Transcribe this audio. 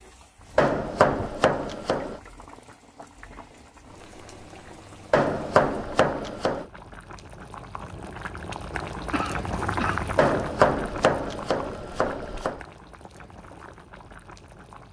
(no speech)